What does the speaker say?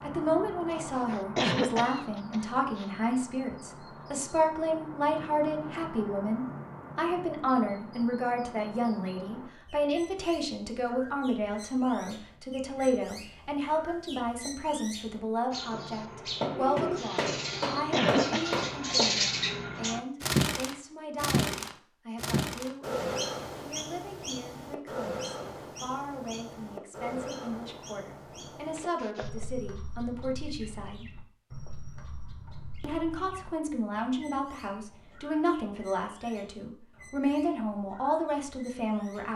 At the moment when I saw her, she was laughing and talking in high spirits. A sparkling, light-hearted, happy woman. I have been honored, in regard to that young lady, by an invitation to go with Armadale tomorrow to the Toledo and help him to buy some presents for the beloved object. 12 o'clock. I have been reading and thinking, and, thanks to my diary, I have got new. We are living here in Columbus, far away from the expensive English Quarter, in a suburb of the city on the Portici side. I had in consequence been lounging about the house, doing nothing for the last day or two, remained at home while all the rest of the family were out.